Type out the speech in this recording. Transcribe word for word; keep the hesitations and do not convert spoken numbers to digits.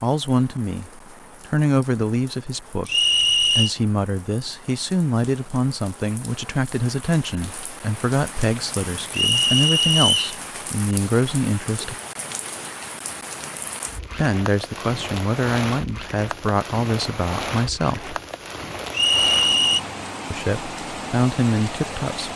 All's one to me. Turning over the leaves of his book. As he muttered this, he soon lighted upon something which attracted his attention, and forgot Peg Sliderskew and everything else in the engrossing interest. Then there's the question whether I mightn't have brought all this about myself. The ship found him in tip-top